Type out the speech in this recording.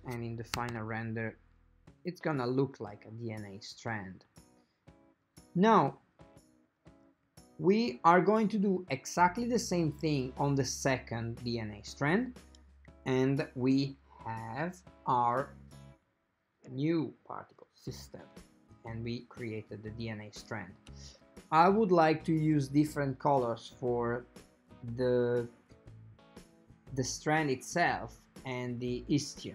and in the final render it's gonna look like a DNA strand. Now we are going to do exactly the same thing on the second DNA strand, and we have our new particle system, and we created the DNA strand. I would like to use different colors for the strand itself and the ischium.